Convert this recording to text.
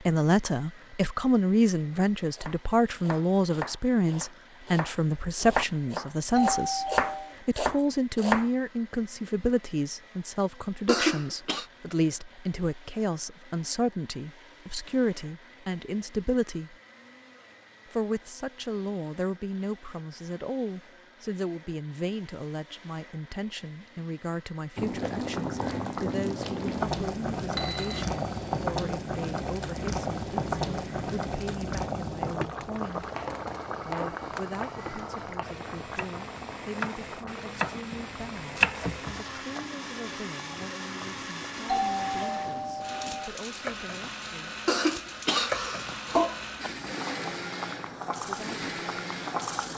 In the latter, if common reason ventures to depart from the laws of experience and from the perceptions of the senses, it falls into mere inconceivabilities and self-contradictions, at least into a chaos of uncertainty, obscurity, and instability. For with such a law there would be no promises at all, since it would be in vain to allege my intention in regard to my future actions to those who would not believe this allegation, or if they over-hastily did so, would pay me back in my own coin; while without the principles of goodwill they may become extremely bad, and the failures of a villain not only makes him far more dangerous, but also directly without